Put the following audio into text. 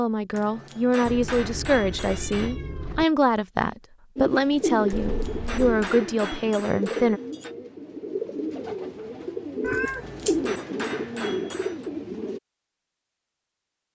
"Well, my girl, you are not easily discouraged, I see. I am glad of that. But let me tell you, you are a good deal paler and thinner.